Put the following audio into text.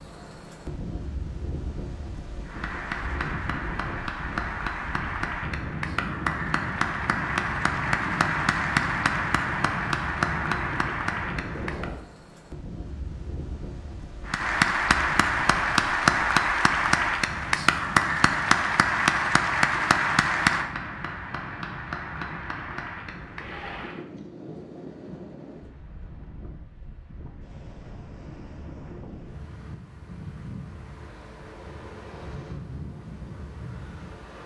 (no speech)